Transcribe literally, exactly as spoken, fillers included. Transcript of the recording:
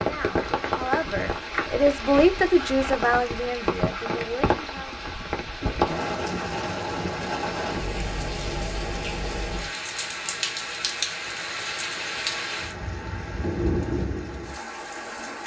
Now, however, it is believed that the Jews of Alexandria did the work.